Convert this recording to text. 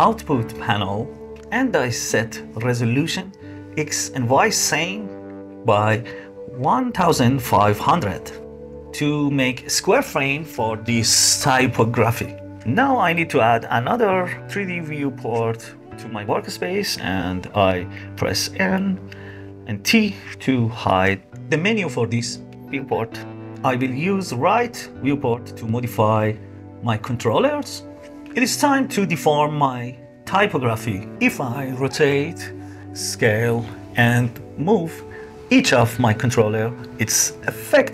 output panel and I set resolution X and Y same by 1500 to make square frame for this typography. Now I need to add another 3D viewport to my workspace, and I press N and T to hide the menu for this viewport. I will use right viewport to modify my controllers. It is time to deform my typography. If I rotate, scale, and move each of my controller, its effect